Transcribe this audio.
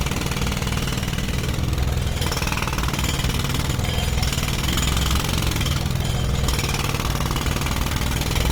(no speech)